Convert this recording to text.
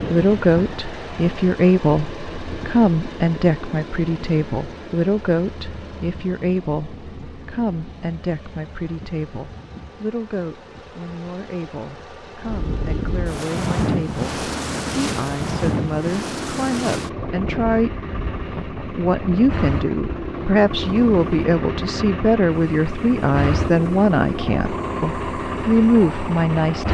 Little goat, if you're able, come and deck my pretty table. Little goat, if you're able, come and deck my pretty table. Little goat, when you're able, come and clear away my table. "I," said the mother, "climb up and try what you can do. Perhaps you will be able to see better with your 3 eyes than 1 eye can. Remove my nice